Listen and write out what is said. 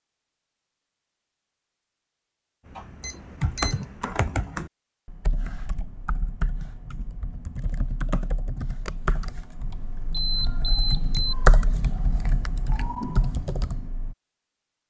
(no speech)